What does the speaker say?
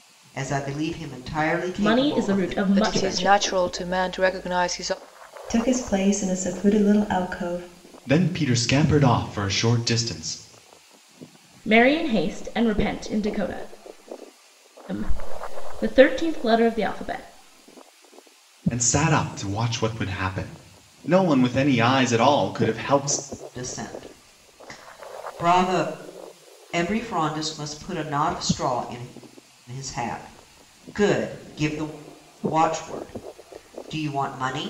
as I believe him entirely capable. Money is the root of much. But it is natural to man to recognize his own. Took his place in a secluded little alcove. Then Peter scampered off for a short distance. Marry in haste and repent in Dakota. The 13th letter of the alphabet. And sat up to watch what would happen. No one with any eyes at all could have helped descend. Bravo! Every Frondist must put a knot of straw in his hat. Good. Give the watchword. Do you want money?